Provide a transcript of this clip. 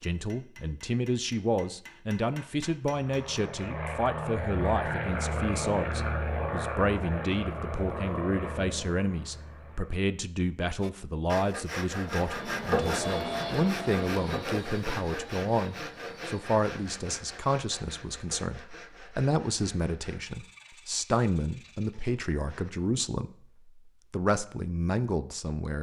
Gentle and timid as she was, and unfitted by nature to fight for her life against fierce odds, was brave indeed of the poor kangaroo to face her enemies, prepared to do battle for the lives of little Dot and herself. One thing alone gave him power to go on, so far at least as his consciousness was concerned, and that was his meditation. Steinman and the Patriarch of Jerusalem. The rest lay mangled somewhere